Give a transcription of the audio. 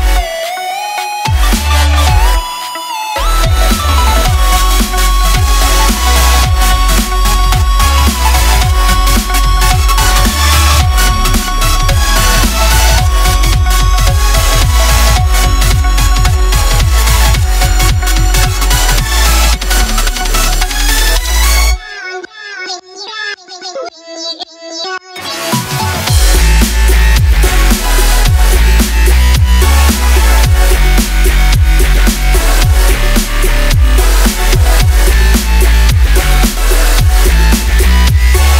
(no speech)